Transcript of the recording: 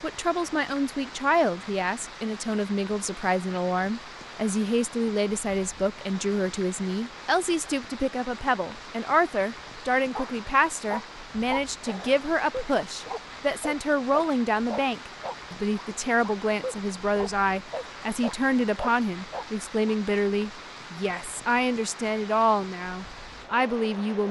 "What troubles my own sweet child?" he asked, in a tone of mingled surprise and alarm, as he hastily laid aside his book and drew her to his knee. Elsie stooped to pick up a pebble, and Arthur, darting quickly past her, managed to give her a push that sent her rolling down the bank, beneath the terrible glance of his brother's eye as he turned it upon him, exclaiming bitterly, "Yes, I understand it all now. I believe you will